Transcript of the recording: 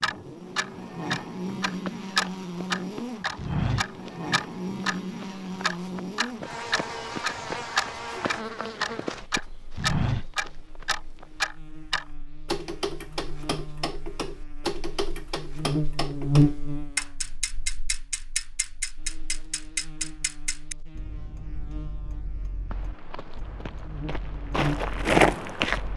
(no speech)